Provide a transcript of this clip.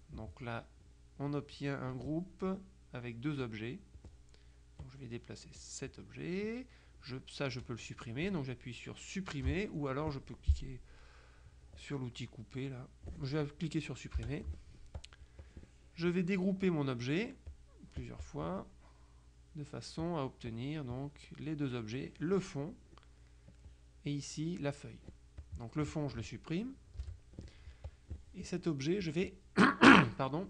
Donc là, on obtient un groupe avec 2 objets. Donc je vais déplacer cet objet. Ça, je peux le supprimer. Donc j'appuie sur supprimer, ou alors je peux cliquer sur l'outil couper là. Je vais cliquer sur supprimer. Je vais dégrouper mon objet plusieurs fois de façon à obtenir donc les 2 objets, le fond et ici la feuille. Donc le fond, je le supprime. Et cet objet, je vais pardon,